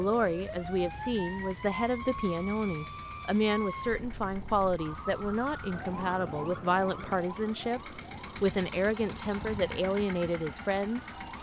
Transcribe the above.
Valori, as we have seen, was the head of the Piagnoni, a man with certain fine qualities that were not incompatible with violent partisanship, with an arrogant temper that alienated his friends,